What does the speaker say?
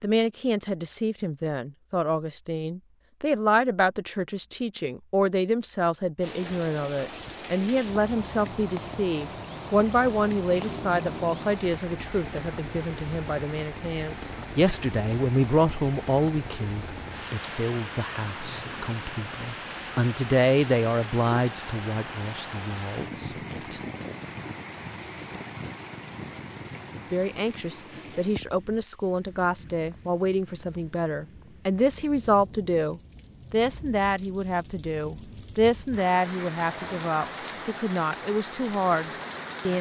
The Manicheans had deceived him then, thought Augustine. They had lied about the Church's teaching, or they themselves had been ignorant of it, and he had let himself be deceived. One by one he laid aside the false ideas of the truth that had been given to him by the Manicheans. Yesterday, when we brought home all we killed, it filled the house completely, and today they are obliged to whitewash the walls. Very anxious that he should open a school in Tagaste while waiting for something better. And this he resolved to do. This and that he would have to do. This and that he would have to give up. He could not. It was too hard.